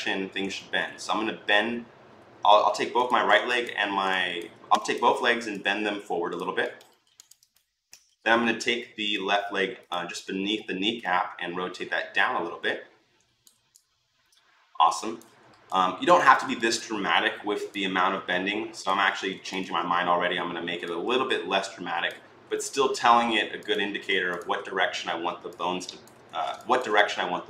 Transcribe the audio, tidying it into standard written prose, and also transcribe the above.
things should bend. So I'm going to bend, I'll take both my right leg and I'll take both legs and bend them forward a little bit. Then I'm going to take the left leg just beneath the kneecap and rotate that down a little bit. Awesome. You don't have to be this dramatic with the amount of bending, so I'm actually changing my mind already. I'm going to make it a little bit less dramatic, but still telling it a good indicator of what direction I want the bones to,